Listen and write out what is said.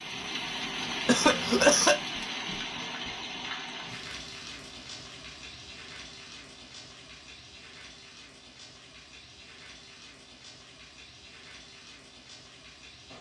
(no speech)